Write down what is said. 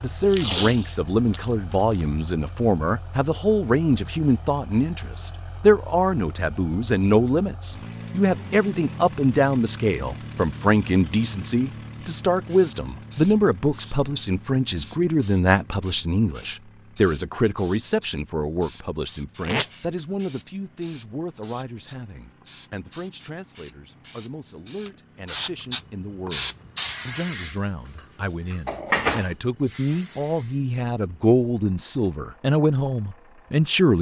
The serried ranks of lemon-colored volumes in the former have the whole range of human thought and interest. There are no taboos and no limits. You have everything up and down the scale, from frank indecency to stark wisdom. The number of books published in French is greater than that published in English. There is a critical reception for a work published in French that is one of the few things worth a writer's having. And the French translators are the most alert and efficient in the world. The giant was drowned. I went in, and I took with me all he had of gold and silver, and I went home. And surely